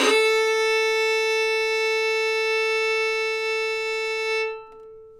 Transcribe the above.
(no speech)